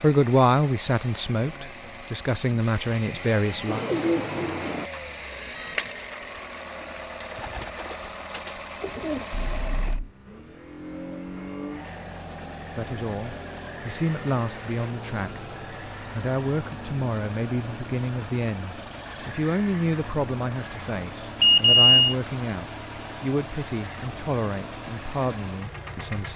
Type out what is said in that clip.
For a good while we sat and smoked, discussing the matter in its various lights. That is all. We seem at last to be on the track, and our work of tomorrow may be the beginning of the end. If you only knew the problem I have to face, and that I am working out, you would pity and tolerate and pardon me for some